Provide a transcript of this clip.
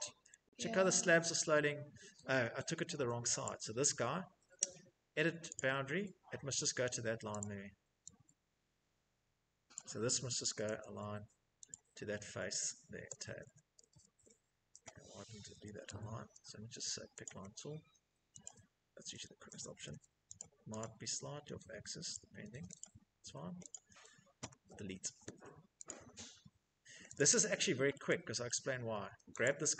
Check how the slabs are sliding. I took it to the wrong side. So this guy, edit boundary, it must just go to that line there. So this must just go align to that face there, tab. Okay, why didn't it do that align? So let me just say pick line tool. That's usually the quickest option. Might be slightly off axis, depending. It's fine. Delete. This is actually very quick because I explain why. Grab this